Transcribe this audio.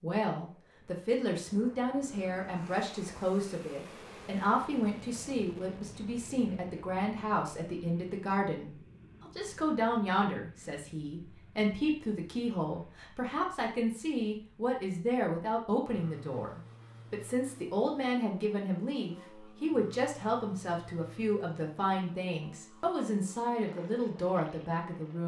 Well, the fiddler smoothed down his hair and brushed his clothes a bit, and off he went to see what was to be seen at the grand house at the end of the garden. "I'll just go down yonder," says he, "and peep through the keyhole. Perhaps I can see what is there without opening the door." But since the old man had given him leave, he would just help himself to a few of the fine things. What was inside of the little door at the back of the room